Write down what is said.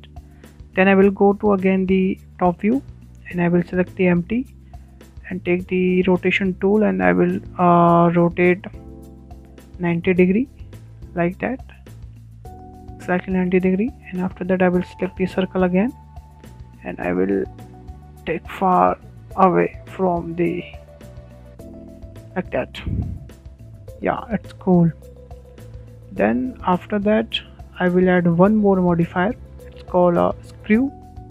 Then I will go to again the top view and I will select the empty and take the rotation tool and I will rotate 90 degree like that, exactly 90 degree. And after that I will select the circle again and I will take far away from the like that. Yeah, it's cool. Then after that I will add one more modifier. It's called a screw.